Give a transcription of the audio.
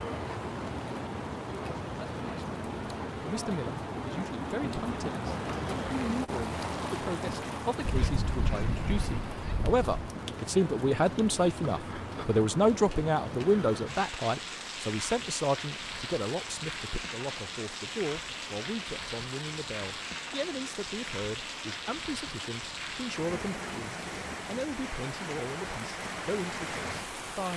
Mr. Miller is usually very tight-lipped in the progress of the cases to which I introduce you. However, it seemed that we had them safe enough, but there was no dropping out of the windows at that height, so we sent the sergeant to get a locksmith to pick the lock off the door while we kept on ringing the bell. The evidence that we have heard is amply sufficient to ensure the conclusion, and there will be plenty more in the piece going to the case. Bye.